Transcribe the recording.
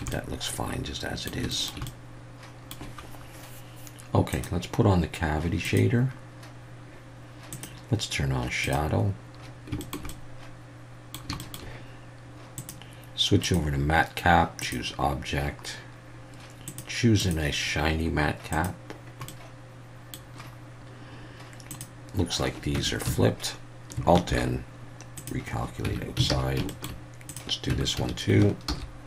That looks fine just as it is. Okay, let's put on the cavity shader. Let's turn on shadow. Switch over to matte cap, choose object. Choose a nice shiny matte cap. Looks like these are flipped. Alt N, recalculate outside. Let's do this one too.